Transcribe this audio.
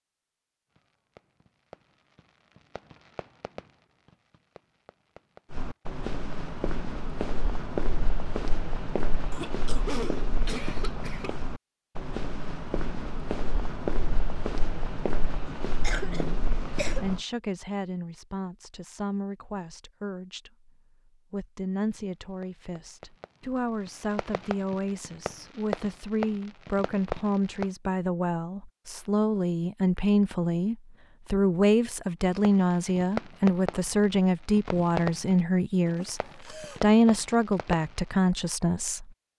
and shook his head in response to some request urged with denunciatory fist. 2 hours south of the oasis, with the 3 broken palm trees by the well, slowly and painfully, through waves of deadly nausea and with the surging of deep waters in her ears, Diana struggled back to consciousness.